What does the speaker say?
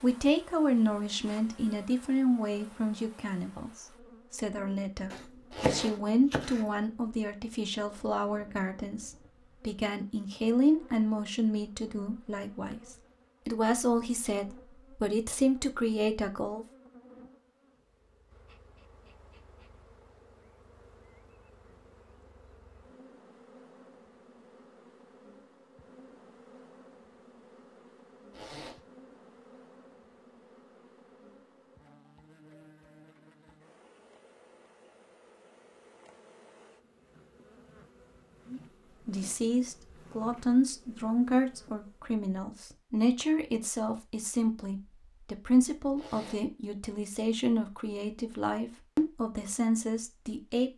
We take our nourishment in a different way from you cannibals, said Arletta. She went to one of the artificial flower gardens, began inhaling, and motioned me to do likewise. It was all he said, but it seemed to create a gulf. Diseased, gluttons, drunkards, or criminals. Nature itself is simply the principle of the utilization of creative life, of the senses, the ape